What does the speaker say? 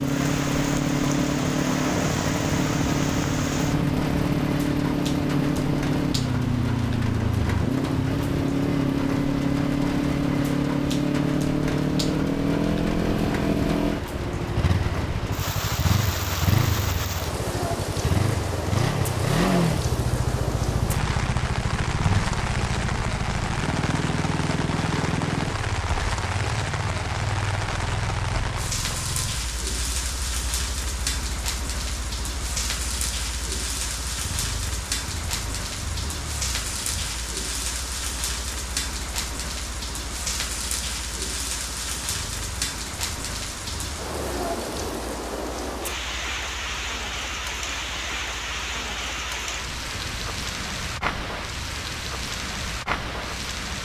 (no speech)